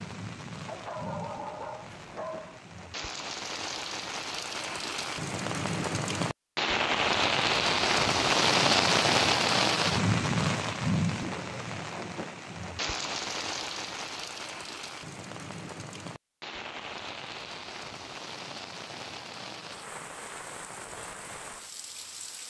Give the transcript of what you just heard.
(no speech)